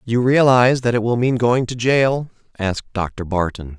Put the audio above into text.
"You realize that it will mean going to jail?" asked Dr. Barton.